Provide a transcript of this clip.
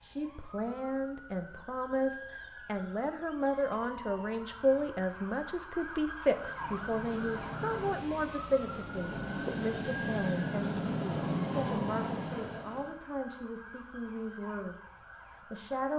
She planned and promised and led her mother on to arrange fully as much as could be fixed before they knew somewhat more definitely what Mr. Hale intended to do. Yet the Marquise was all the time she was speaking these words. The shadow